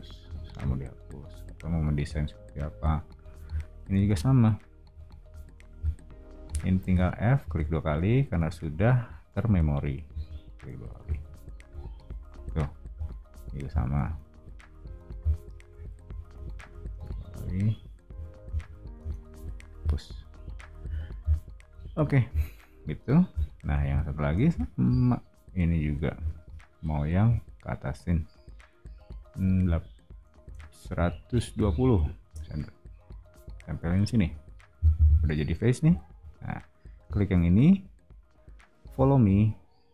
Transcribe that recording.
sama dihapus, atau mau mendesain seperti apa. Ini juga sama, ini tinggal F, klik 2 kali karena sudah termemori, klik 2 kali. Tuh, ini sama. Push. Oke, gitu. Nah, yang satu lagi sama, ini juga mau yang ke atasin 120 tempelin sini, udah jadi face nih. Nah, klik yang ini, follow me,